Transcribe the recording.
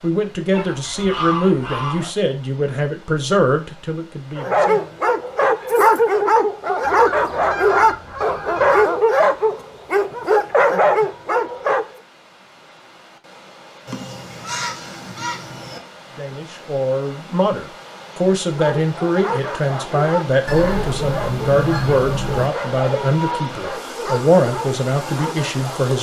We went together to see it removed, and you said you would have it preserved till it could be examined. Danish or modern. Course of that inquiry, it transpired that owing to some unguarded words dropped by the underkeeper, a warrant was about to be issued for his